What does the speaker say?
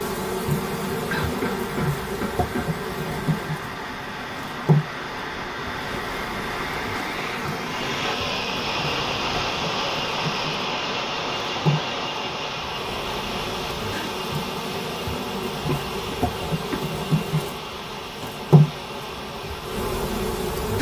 (no speech)